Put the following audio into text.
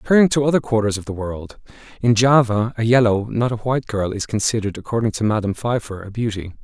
Referring to other quarters of the world, in Java, a yellow, not a white girl is considered, according to Madame Pfeiffer, a beauty.